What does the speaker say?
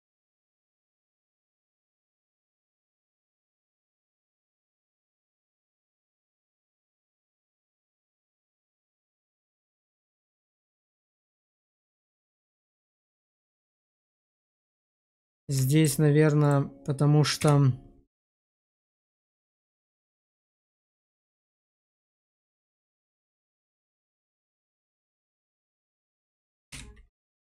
Здесь, наверное, потому что